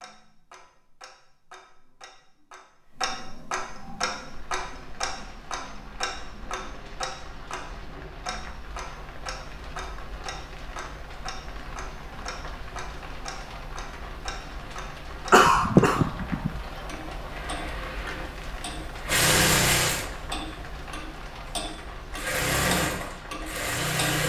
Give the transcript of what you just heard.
(no speech)